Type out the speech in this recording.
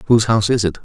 Whose house is it?